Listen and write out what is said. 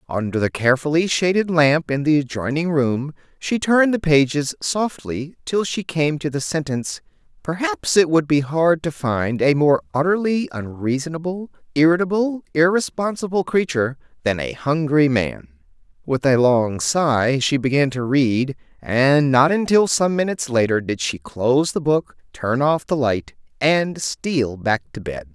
Under the carefully shaded lamp in the adjoining room, she turned the pages softly till she came to the sentence, "Perhaps it would be hard to find a more utterly unreasonable, irritable, irresponsible creature than a hungry man." With a long sigh, she began to read, and not until some minutes later did she close the book, turn off the light, and steal back to bed.